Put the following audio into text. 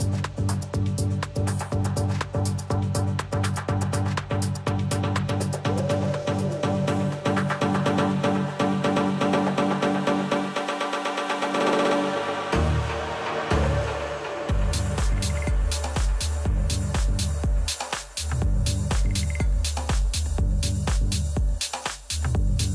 (no speech)